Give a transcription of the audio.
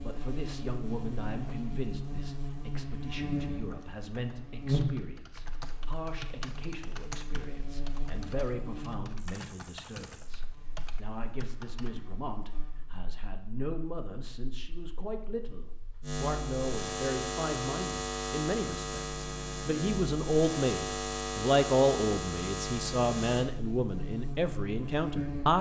But for this young woman, I am convinced this expedition to Europe has meant experience, harsh educational experience, and very profound mental disturbance. Now, I guess this Miss Grammont has had no mother since she was quite little. Swartno was very fine-minded in many respects, but he was an old maid. Like all old maids, he saw man and woman in every encounter.